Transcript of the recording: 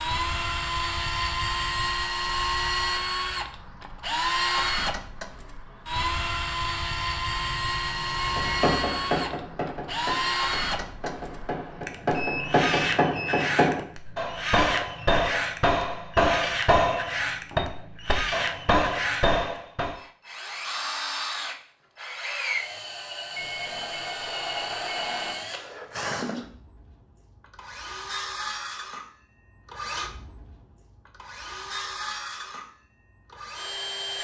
(no speech)